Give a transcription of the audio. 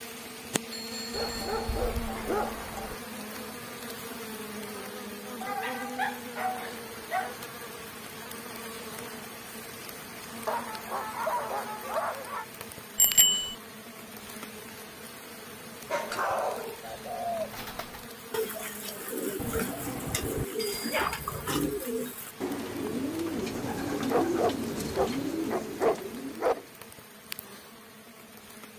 (no speech)